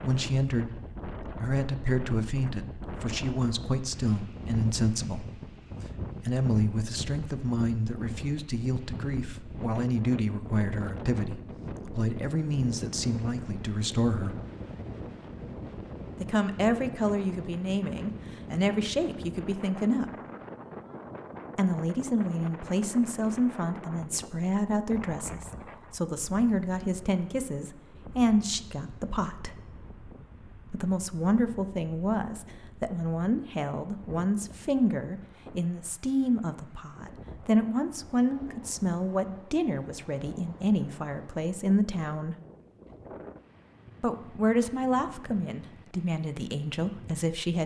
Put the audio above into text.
When she entered, her aunt appeared to have fainted, for she was quite still and insensible, and Emily, with a strength of mind that refused to yield to grief while any duty required her activity, applied every means that seemed likely to restore her. They come every color you could be naming, and every shape you could be thinking up. And the ladies-in-waiting placed themselves in front and then spread out their dresses. So the swineherd got his 10 kisses, and she got the pot. But the most wonderful thing was that when one held one's finger in the steam of the pot, then at once one could smell what dinner was ready in any fireplace in the town. "But where does my laugh come in?" demanded the angel, as if she had